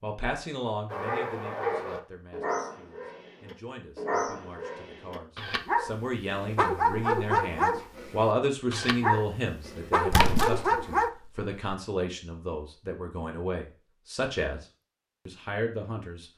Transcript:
While passing along, many of the Negroes left their masters' fields and joined us as we marched to the cars. Some were yelling and wringing their hands, while others were singing little hymns that they had been accustomed to for the consolation of those that were going away, such as, hired the hunters